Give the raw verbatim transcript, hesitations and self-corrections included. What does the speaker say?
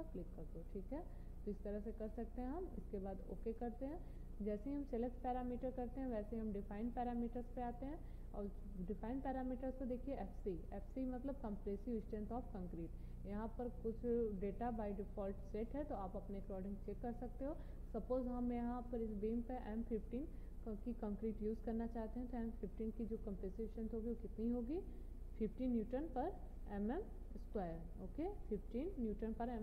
Click कर दो। ठीक है, तो इस तरह से कर सकते हैं हम। इसके बाद ओके करते हैं। जैसे ही हम सेलेक्ट पैरामीटर करते हैं वैसे ही हम डिफाइन पैरामीटर्स पे आते हैं और डिफाइन पैरामीटर्स को देखिए एफसी, एफसी मतलब कंप्रेसिव स्ट्रेंथ ऑफ कंक्रीट। यहाँ पर कुछ डेटा बाय डिफ़ॉल्ट सेट है तो आप अपने अकॉर्डिंग चेक कर सकते हो। सपोज हम यहाँ पर इस बीम पे एम फिफ्टीन की कंक्रीट यूज़ करना चाहते हैं तो एम फिफ्टीन की जो कंप्रेसिव स्ट्रेंथ होगी वो कितनी होगी, फिफ्टीन न्यूटन पर M M square. Okay, fifteen Newton पर एम